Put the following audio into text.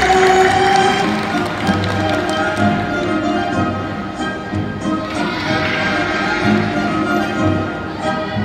(no speech)